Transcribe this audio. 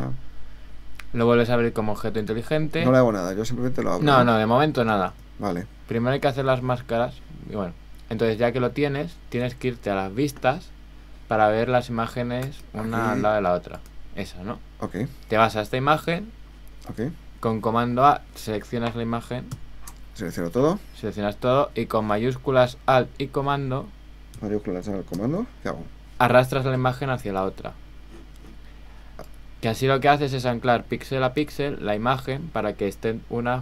Lo vuelves a abrir como objeto inteligente. No le hago nada, yo simplemente lo abro. No, de momento nada. Vale. Primero hay que hacer las máscaras. Y bueno, entonces ya que lo tienes que irte a las vistas para ver las imágenes una al lado de la otra. Esa, ¿no? Ok. Te vas a esta imagen. Ok. Con comando A seleccionas la imagen. Selecciono todo. Seleccionas todo y con mayúsculas Alt y comando. Mayúsculas Alt, comando. ¿Qué hago? Arrastras la imagen hacia la otra. Que así lo que haces es anclar píxel a píxel la imagen para que estén una